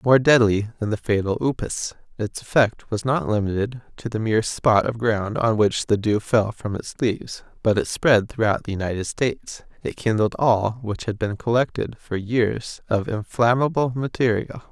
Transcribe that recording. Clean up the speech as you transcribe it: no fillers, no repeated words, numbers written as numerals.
more deadly than the fatal upas. Its effect was not limited to the mere spot of ground on which the dew fell from its leaves, but it spread throughout the United States. It kindled all which had been collected for years of inflammable material.